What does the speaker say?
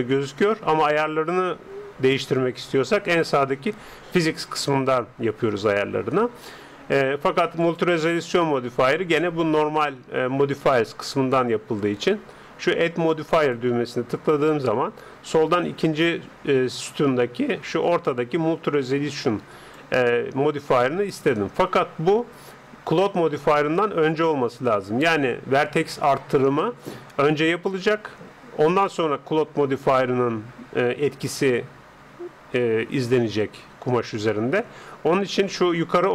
gözüküyor ama ayarlarını değiştirmek istiyorsak en sağdaki Physics kısmından yapıyoruz ayarlarını. Fakat Multi Resolution Modifier'ı gene bu normal Modifiers kısmından yapıldığı için şu Add Modifier düğmesine tıkladığım zaman soldan ikinci sütundaki şu ortadaki Multi Resolution Modifier'ını istedim. Fakat bu Cloud Modifier'ından önce olması lazım. Yani Vertex arttırımı önce yapılacak. Ondan sonra Cloud Modifier'ının etkisi izlenecek kumaş üzerinde. Onun için şu yukarı